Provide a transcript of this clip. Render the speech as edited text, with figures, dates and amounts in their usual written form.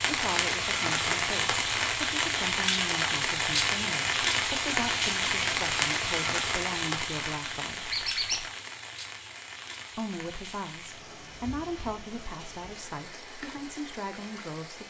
We call it with a functional face. This is a gentleman in a hat of some similar, but without finished expression towards its belonging to a blackguard. Only with his eyes, and not until he had passed out of sight, behind some straggling groves of